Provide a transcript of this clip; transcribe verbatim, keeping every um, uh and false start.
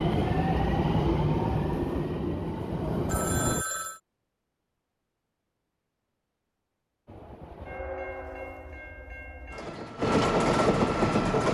(no speech)